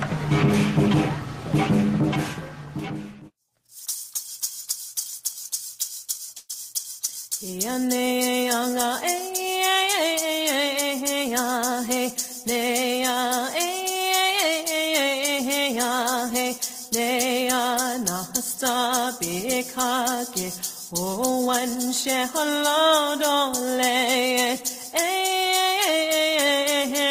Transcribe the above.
(no speech)